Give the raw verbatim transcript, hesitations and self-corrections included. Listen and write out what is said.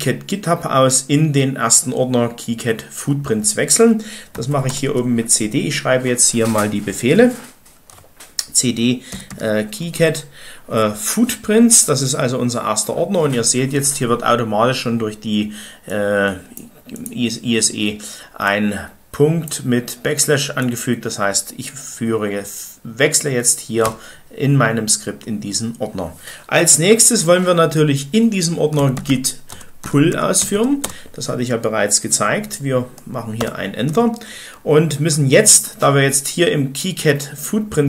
KiCad GitHub aus in den ersten Ordner KiCad Footprints wechseln. Das mache ich hier oben mit C D. Ich schreibe jetzt hier mal die Befehle. C D äh, KiCad äh, Footprints, das ist also unser erster Ordner, und ihr seht jetzt, hier wird automatisch schon durch die äh, I S E ein Punkt mit Backslash angefügt. Das heißt, ich führe, wechsle jetzt hier in meinem Skript in diesen Ordner. Als nächstes wollen wir natürlich in diesem Ordner Git Pull ausführen. Das hatte ich ja bereits gezeigt. Wir machen hier ein Enter und müssen jetzt, da wir jetzt hier im KiCad Footprint